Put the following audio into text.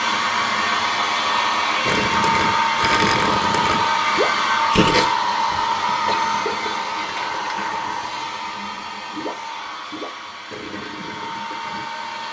(no speech)